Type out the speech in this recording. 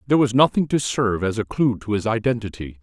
There was nothing to serve as a clue to his identity.